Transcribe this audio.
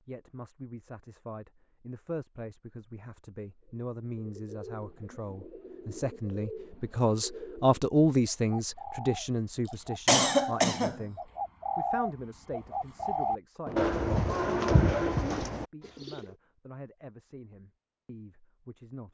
Yet must we be satisfied? In the first place, because we have to be. No other means is at our control. And secondly, because, after all these things, tradition and superstition are everything. We found him in a state of considerable excitement, speech and manner than I had ever seen him. Eve, which is not